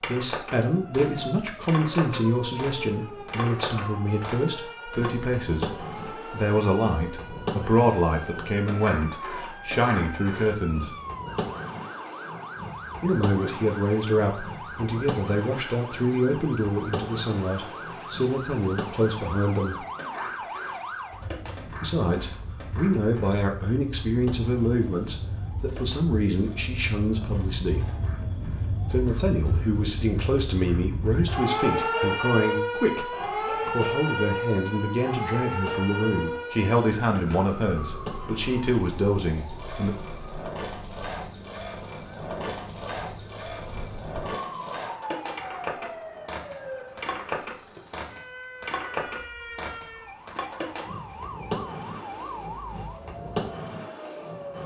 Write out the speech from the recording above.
Yes, Adam, there is much common sense in your suggestion, though it startled me at first. 30 paces. There was a light, a broad light that came and went, shining through curtains. In a moment he had raised her up, and together they rushed out through the open door into the sunlight, Sir Nathaniel close behind them. Besides, we know by our own experience of her movements that for some reason she shuns publicity. Sir Nathaniel, who was sitting close to Mimi, rose to his feet and crying, "Quick!" caught hold of her hand and began to drag her from the room. She held his hand in one of hers, but she too was dozing.